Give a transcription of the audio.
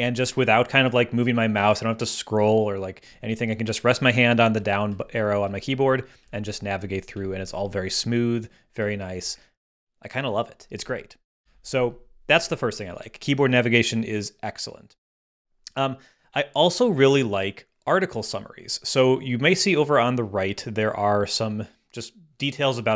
And just without kind of like moving my mouse, I don't have to scroll or like anything. I can just rest my hand on the down arrow on my keyboard and just navigate through, and it's all very smooth, very nice. I kind of love it. It's great. So that's the first thing I like. Keyboard navigation is excellent. I also really like article summaries. So you may see over on the right, there are some just details about